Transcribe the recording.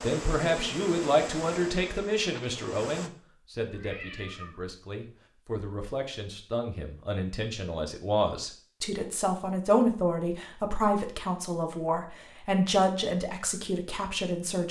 "Then perhaps you would like to undertake the mission, Mr. Owen," said the deputation briskly, for the reflection stung him, unintentional as it was. Itself on its own authority a private council of war, and judge and execute a captured insurgent